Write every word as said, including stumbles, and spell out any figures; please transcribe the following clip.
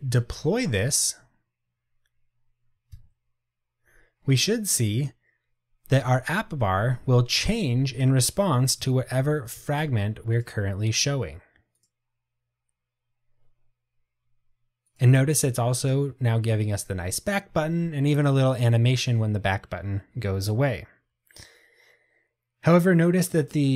deploy this, we should see that our app bar will change in response to whatever fragment we're currently showing. And notice it's also now giving us the nice back button and even a little animation when the back button goes away. However, notice that the